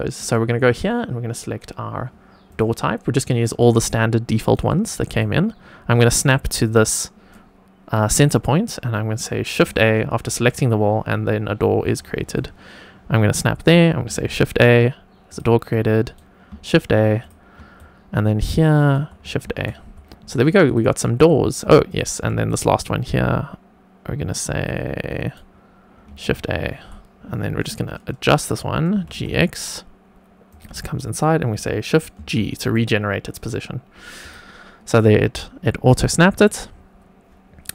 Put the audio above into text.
So we're going to go here and we're going to select our door type. We're just going to use all the standard default ones that came in. I'm going to snap to this center point, and I'm going to say Shift A after selecting the wall, and then a door is created. I'm going to snap there. I'm going to say Shift A, there's a door created, Shift A, and then here, Shift A. So there we go. We got some doors. Oh, yes. And then this last one here, we're going to say Shift A, and then we're just going to adjust this one, GX. This comes inside, and we say Shift G to regenerate its position. So there it auto snapped it.